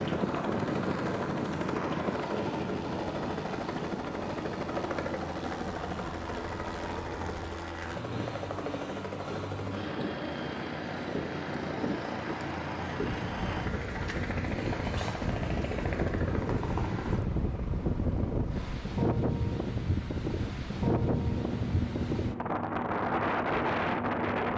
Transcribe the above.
(no speech)